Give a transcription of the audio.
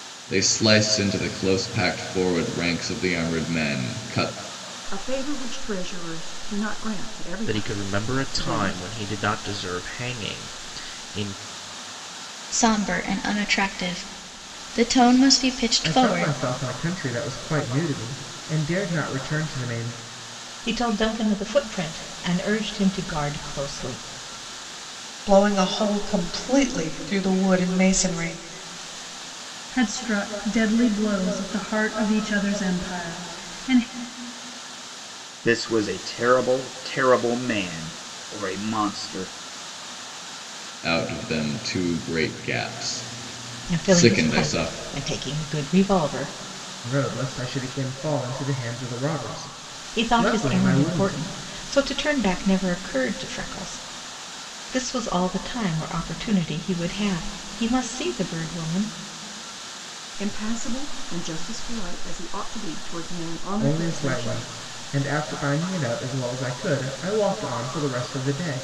They sliced into the close-packed forward ranks of the armored men, cut. A favor which treasurers do not grant to everyone. That he could remember a time when he did not deserve hanging. Somber and unattractive. The tone must be pitched forward. I found myself in a country that was quite new to me, and dared not return to the main. He told Duncan of the footprint, and urged him to guard closely. Blowing a hole completely through the wood and masonry. Had struck deadly blows at the heart of each other's empire, and this was a terrible, terrible man, or a monster. Out of them 2 great gaps. Sickened I saw. And taking a good revolver. Rode lest I should again fall into the hands of the robbers. He thought his errand important, so to turn back never occurred to Freckles. This was all the time or opportunity he would have. He must see the bird woman. Impassible and just as polite as he ought to be towards the man on the only slightly. And after finding it out as well as I could, I walked on for the rest of the day.